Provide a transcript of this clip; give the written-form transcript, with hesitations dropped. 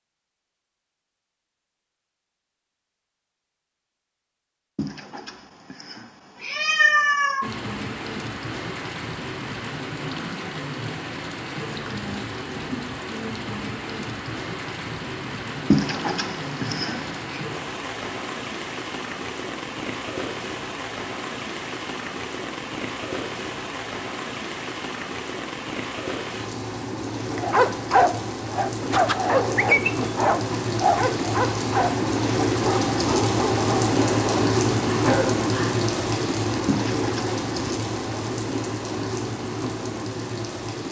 (no speech)